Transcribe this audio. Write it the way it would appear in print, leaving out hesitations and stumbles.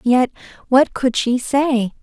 Yet what could she say?